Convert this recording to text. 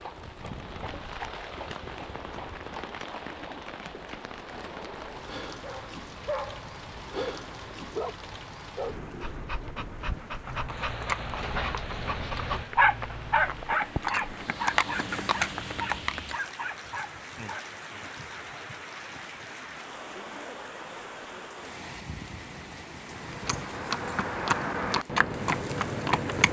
(no speech)